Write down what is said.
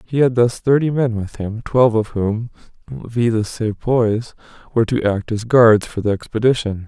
He had thus 30 men with him, 12 of whom, viz. the sepoys, were to act as guards for the expedition.